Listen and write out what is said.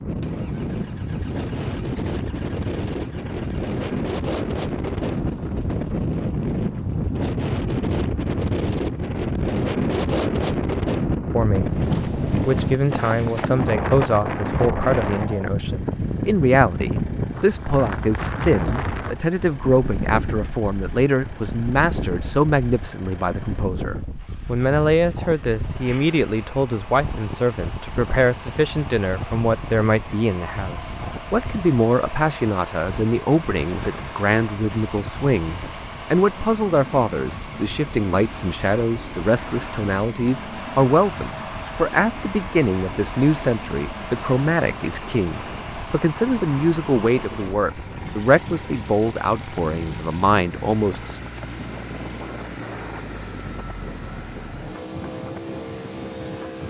Forming, which given time will someday close off this whole part of the Indian Ocean. In reality, this pollack is thin, a tentative groping after a form that later was mastered so magnificently by the composer. When Menelaus heard this, he immediately told his wife and servants to prepare sufficient dinner from what there might be in the house. What could be more appassionata than the opening with its grand rhythmical swing? And what puzzled our fathers, the shifting lights and shadows, the restless tonalities, are welcome, for at the beginning of this new century, the chromatic is king. But consider the musical weight of the work, the recklessly bold outpourings of a mind almost